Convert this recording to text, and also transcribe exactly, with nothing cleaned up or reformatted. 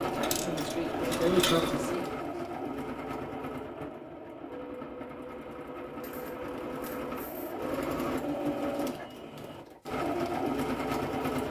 from the street. They're really tough to see.